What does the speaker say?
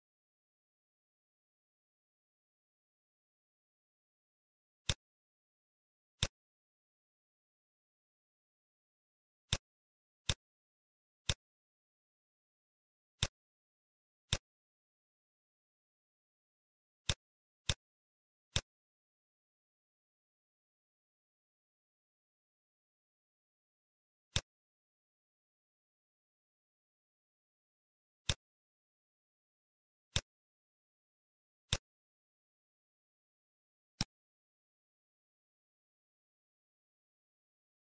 (no speech)